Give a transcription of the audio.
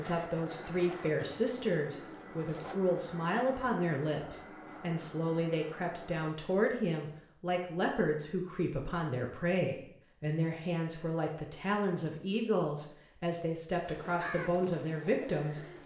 Have those three fair sisters with a cruel smile upon their lips, and slowly they crept down toward him like leopards who creep upon their prey. And their hands were like the talons of eagles as they stepped across the bones of their victims